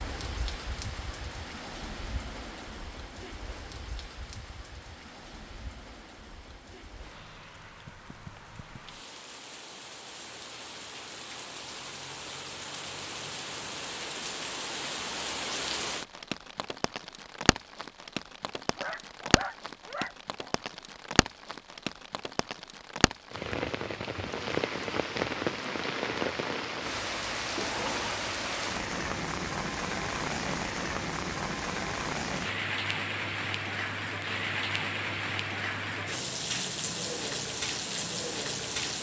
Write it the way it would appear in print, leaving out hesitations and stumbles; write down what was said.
(no speech)